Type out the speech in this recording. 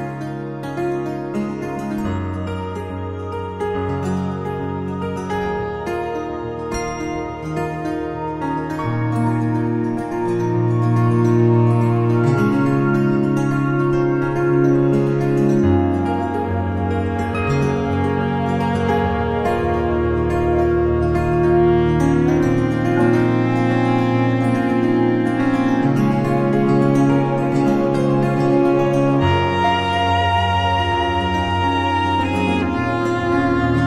(no speech)